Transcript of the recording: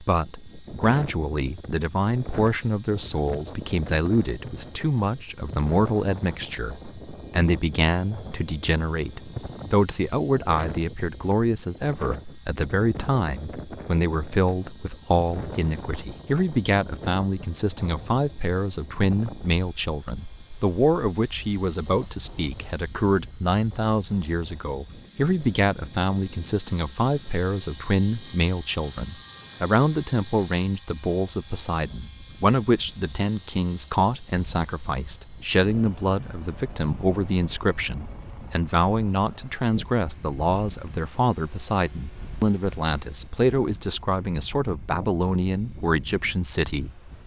But gradually the divine portion of their souls became diluted with too much of the mortal admixture, and they began to degenerate, though to the outward eye they appeared glorious as ever at the very time when they were filled with all iniquity. Here he begat a family consisting of 5 pairs of twin male children. The war of which he was about to speak had occurred 9,000 years ago. Here he begat a family consisting of 5 pairs of twin male children. Around the temple ranged the bulls of Poseidon, one of which the 10 kings caught and sacrificed, shedding the blood of the victim over the inscription, and vowing not to transgress the laws of their father Poseidon. In the island of Atlantis, Plato is describing a sort of Babylonian or Egyptian city,